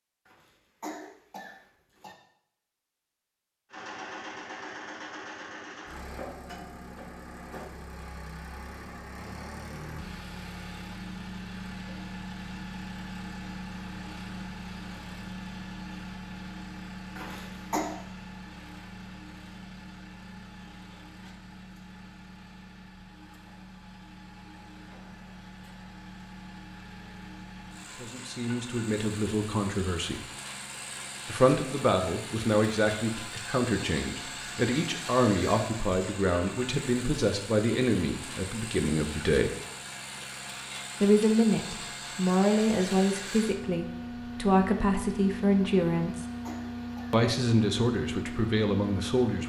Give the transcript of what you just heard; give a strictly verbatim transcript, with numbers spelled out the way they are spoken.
Seems to admit of little controversy. The front of the battle was now exactly counterchanged, that each army occupied the ground which had been possessed by the enemy at the beginning of the day. There is a limit, morally as well as physically, to our capacity for endurance. Vices and disorders which prevail among the soldiers